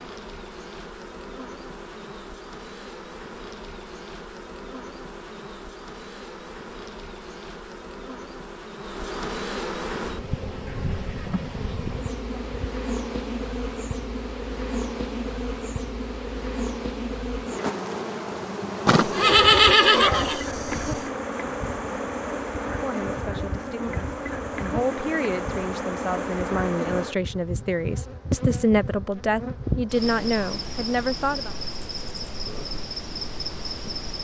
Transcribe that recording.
and whole periods ranged themselves in his mind in illustration of his theories. This inevitable death he did not know, had never thought about.